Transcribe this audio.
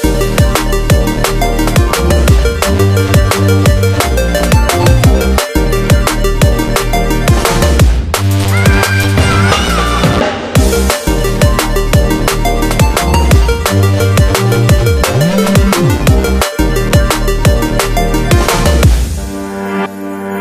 (no speech)